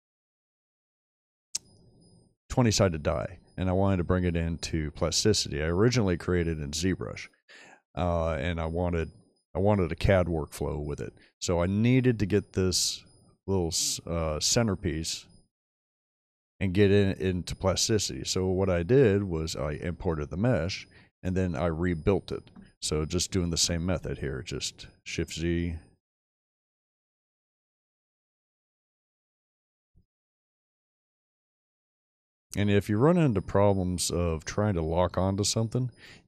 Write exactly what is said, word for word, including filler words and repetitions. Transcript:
twenty-sided die, and I wanted to bring it into plasticity. I originally created in ZBrush, uh, and I wanted I wanted a C A D workflow with it. So I needed to get this little uh, centerpiece and get it into plasticity. So what I did was I imported the mesh, and then I rebuilt it. So just doing the same method here, just Shift Z. And if you run into problems of trying to lock onto something,